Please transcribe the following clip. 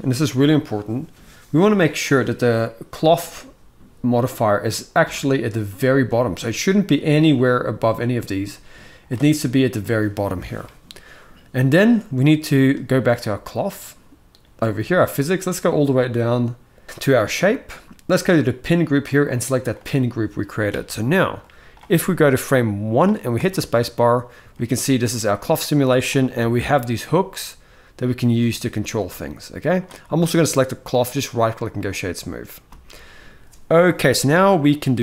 and this is really important, we want to make sure that the cloth modifier is actually at the very bottom. So it shouldn't be anywhere above any of these. It needs to be at the very bottom here. And then we need to go back to our cloth. Over here, our physics, let's go all the way down to our shape. Let's go to the pin group here and select that pin group we created. So now, if we go to frame 1 and we hit the space bar, we can see this is our cloth simulation, and we have these hooks that we can use to control things, okay? I'm also gonna select the cloth, just right click and go shade smooth. Okay, so now we can do